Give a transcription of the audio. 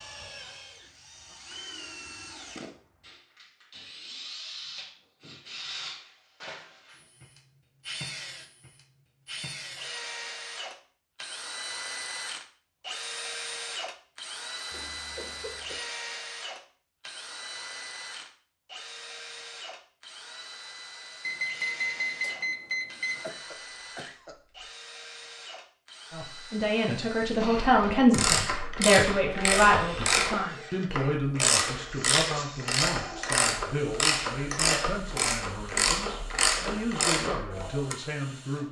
And Diana took her to the hotel in Kensington, there to wait for the arrival of Mr. Klein. Employed in the office to rub out the marks on bills made by pencil handwriters, and used the rubber until his hands grew